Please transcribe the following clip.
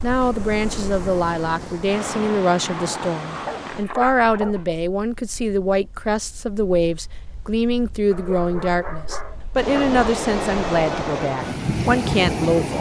Now the branches of the lilac were dancing in the rush of the storm, and far out in the bay one could see the white crests of the waves gleaming through the growing darkness. But in another sense, I'm glad to go back. One can't loaf